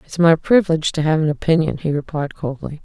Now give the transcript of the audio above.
"It's my privilege to have an opinion," he replied coldly.